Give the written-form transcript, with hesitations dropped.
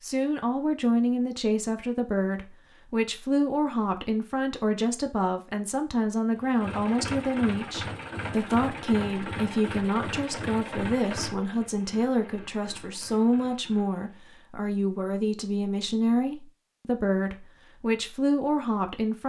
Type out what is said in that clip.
Soon all were joining in the chase after the bird, which flew or hopped in front or just above, and sometimes on the ground almost within reach. The thought came, if you cannot trust God for this, when Hudson Taylor could trust for so much more, are you worthy to be a missionary? The bird, which flew or hopped in front